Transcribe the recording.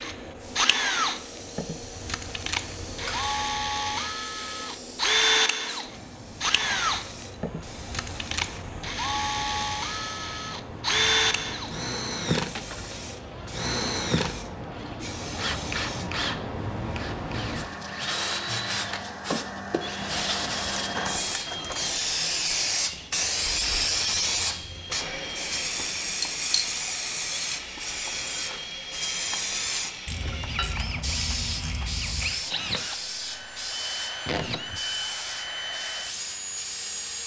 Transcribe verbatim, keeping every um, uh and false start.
(no speech)